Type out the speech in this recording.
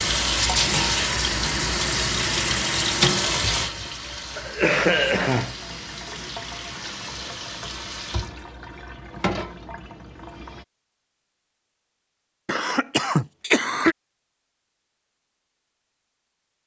(no speech)